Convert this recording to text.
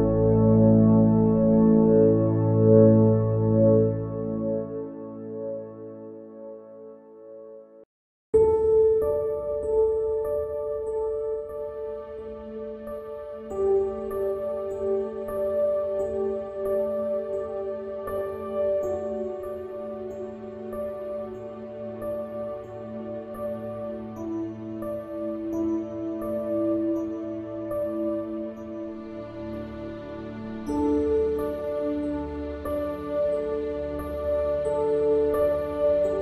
(no speech)